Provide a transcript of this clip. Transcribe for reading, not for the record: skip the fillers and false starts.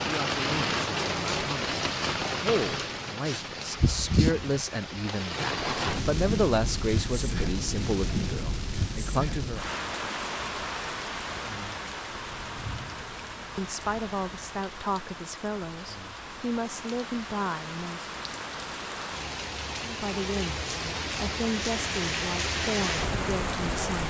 Oh, lifeless, spiritless, and even that. But nevertheless, Grace was a pretty, simple-looking girl. I clung to her In spite of all the stout talk of his fellows, he must live and die by the winds, a thing destined like corn to wilt in the sun.